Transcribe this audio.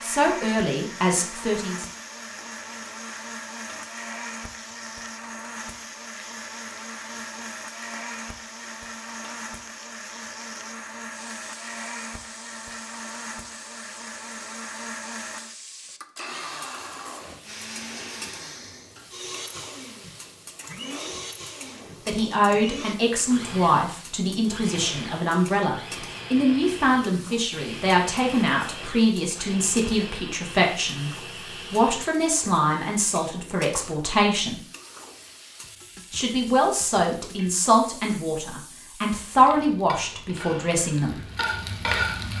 so early as 30s. That he owed an excellent wife to the interposition of an umbrella. In the Newfoundland fishery, they are taken out previous to incipient putrefaction, washed from their slime and salted for exportation. Should be well soaked in salt and water and thoroughly washed before dressing them.